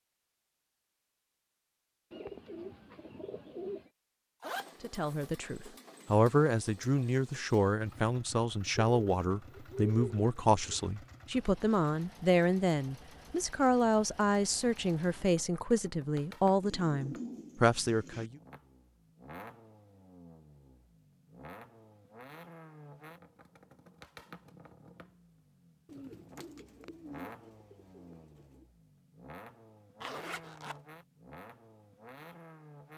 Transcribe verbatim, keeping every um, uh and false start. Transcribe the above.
to tell her the truth. However, as they drew near the shore and found themselves in shallow water, they moved more cautiously. She put them on, there and then, Miss Carlyle's eyes searching her face inquisitively all the time. Perhaps they are Coyote.